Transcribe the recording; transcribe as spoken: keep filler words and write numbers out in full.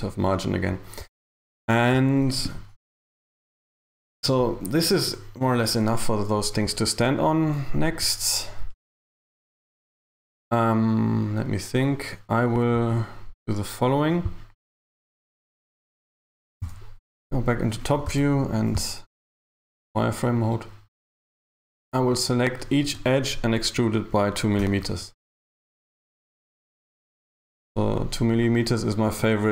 tough margin again. And so this is more or less enough for those things to stand on next. Um, let me think. I will do the following. Go back into top view and wireframe mode. I will select each edge and extrude it by two millimeters. So two millimeters is my favorite